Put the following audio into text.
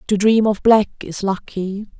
To dream of black is lucky.